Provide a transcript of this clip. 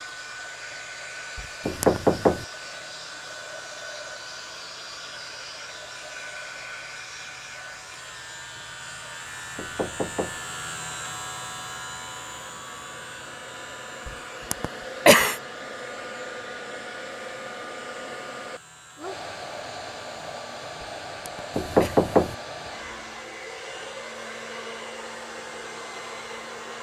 (no speech)